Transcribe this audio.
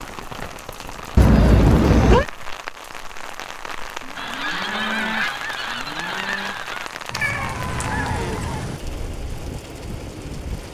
(no speech)